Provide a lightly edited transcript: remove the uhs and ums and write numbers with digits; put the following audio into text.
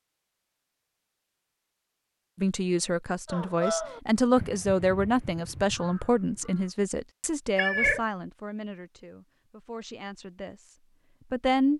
To use her accustomed voice, and to look as though there were nothing of special importance in his visit. Mrs. Dale was silent for a minute or two before she answered this, but then